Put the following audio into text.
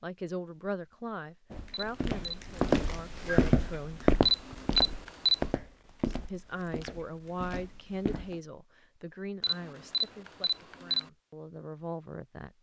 Like his older brother Clive, Ralph Hemmings had a dark red curling hair. His eyes were a wide, candid hazel, the green iris thickly flecked with brown. The revolver at that.